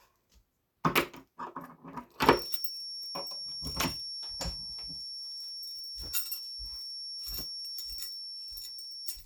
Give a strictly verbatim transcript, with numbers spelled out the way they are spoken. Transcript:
(no speech)